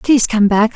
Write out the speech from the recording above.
Please come back.